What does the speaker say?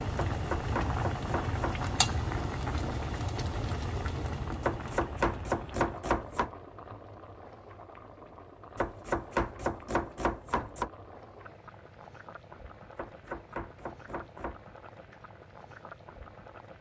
(no speech)